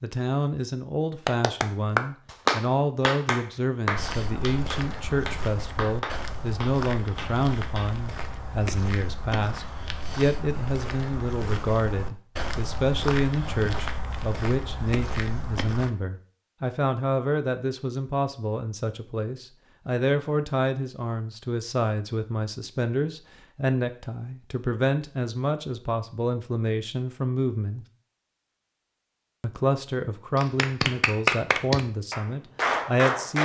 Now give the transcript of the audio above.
The town is an old-fashioned one, and although the observance of the ancient church festival is no longer frowned upon, as in years past, yet it has been little regarded, especially in the church of which Nathan is a member. I found, however, that this was impossible in such a place. I therefore tied his arms to his sides with my suspenders and necktie to prevent as much as possible inflammation from movement. A cluster of crumbling pinnacles that formed the summit I had seen